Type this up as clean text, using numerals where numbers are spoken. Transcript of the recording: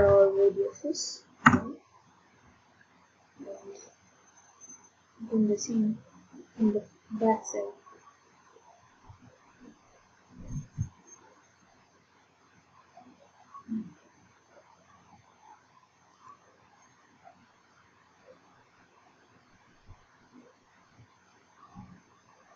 our radius is 1, and then the same in the back side.